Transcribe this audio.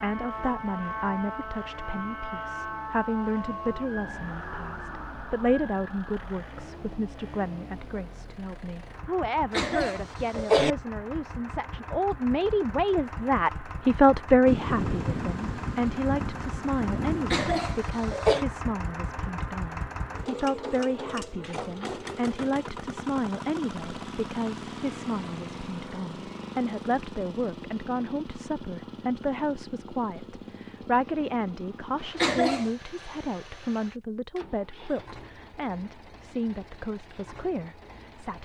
and of that money I never touched a penny apiece, having learnt a bitter lesson in the past, but laid it out in good works, with Mr. Glennie and Grace to help me. Who ever heard of getting a prisoner loose in such an old matey way as that? He felt very happy with them, and he liked to smile anyway, because his smile was painted on. He felt very happy with them, and he liked to smile anyway, because his smile was painted on, and had left their work and gone home to supper, and the house was quiet. Raggedy Andy cautiously moved his head out from under the little bed quilt, and, seeing that the coast was clear, sat